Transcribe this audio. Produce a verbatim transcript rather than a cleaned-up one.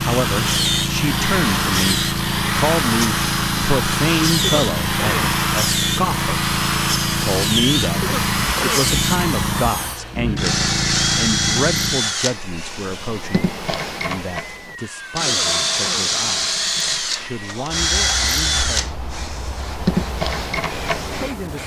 However, she turned to me, called me profane fellow and a scoffer, told me that it was a time of God's anger and dreadful judgments were approaching, and that despisers such as I should wander untold.